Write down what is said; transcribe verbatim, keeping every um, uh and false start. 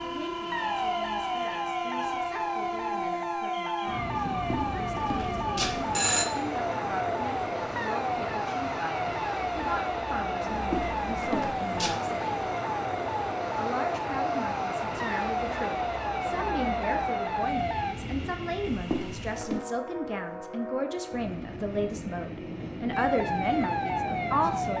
Lately, considering his parents, the successful dairyman at Port Macau, the first to pay his way through the Port-au-Prince milk cooperative line, he bought from farmers in the region and sold it in New York City. A large crowd of monkeys had surrounded the trade, some being barefooted boy monkeys and some lady monkeys dressed in silken gowns and gorgeous raiment of the latest mode, and others men monkeys of all sorts